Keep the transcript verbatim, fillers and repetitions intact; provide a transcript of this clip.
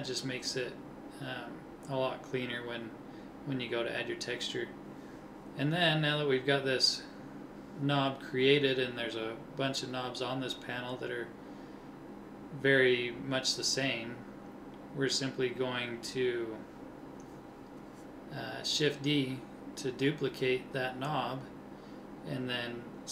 It just makes it um, a lot cleaner when when you go to add your texture. And then now that we've got this knob created, and there's a bunch of knobs on this panel that are very much the same, we're simply going to uh, Shift D to duplicate that knob, and then